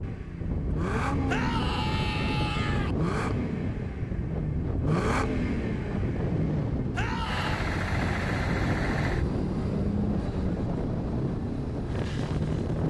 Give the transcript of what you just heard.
(no speech)